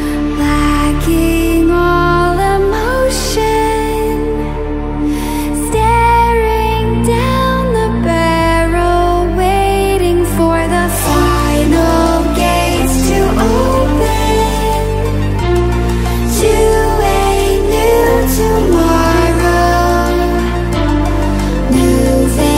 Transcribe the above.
lacking all emotion, staring down the barrel, waiting for the final gates to open to a new tomorrow.